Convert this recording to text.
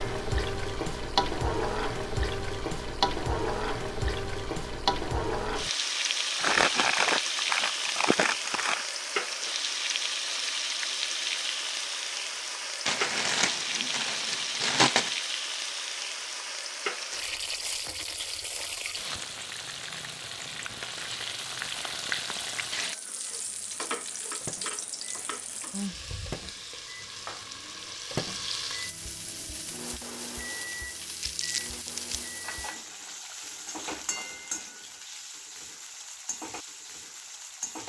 (no speech)